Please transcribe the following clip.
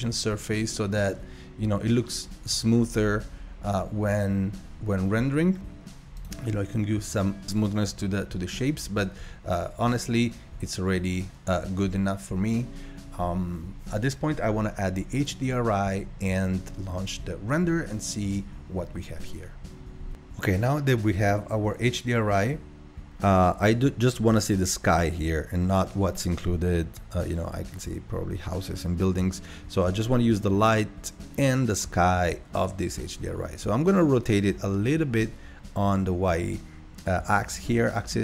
surface so that it looks smoother when rendering. I can give some smoothness to the shapes, but honestly it's already good enough for me. At this point I want to add the HDRI and launch the render and see what we have here. Okay, now that we have our HDRI, I just want to see the sky here and not what's included. I can see probably houses and buildings. So I just want to use the light and the sky of this HDRI. So I'm going to rotate it a little bit on the Y axis here,